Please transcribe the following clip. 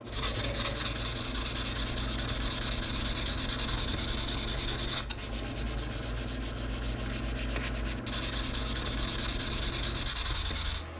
(no speech)